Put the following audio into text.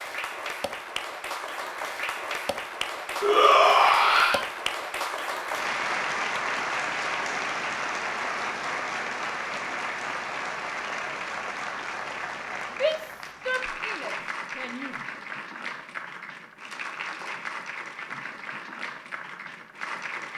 (no speech)